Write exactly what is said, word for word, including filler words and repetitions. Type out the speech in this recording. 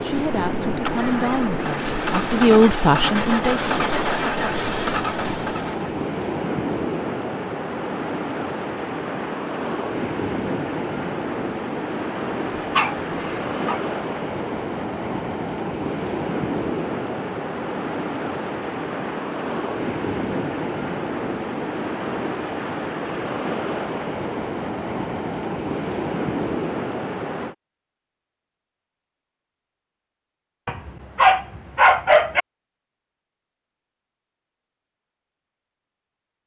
She had asked her to come and dine with her, after the old-fashioned and baked.